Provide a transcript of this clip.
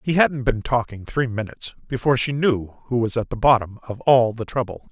He hadn't been talking 3 minutes before she knew who was at the bottom of all the trouble.